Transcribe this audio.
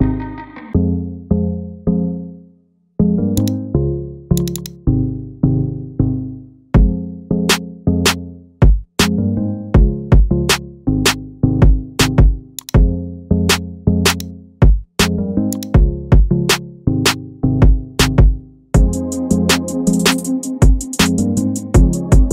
(no speech)